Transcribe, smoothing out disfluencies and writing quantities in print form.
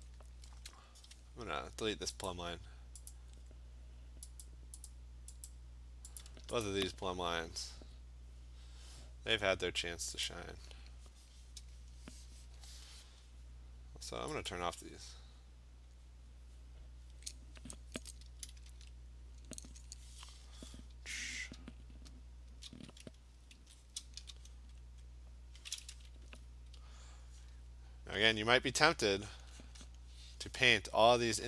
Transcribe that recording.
I'm gonna delete this plumb line. Both of these plumb lines, they've had their chance to shine. So I'm gonna turn off these. Again, you might be tempted to paint all these